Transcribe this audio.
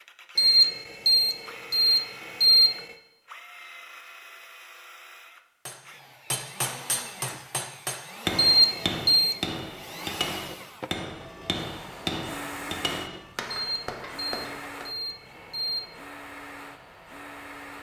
(no speech)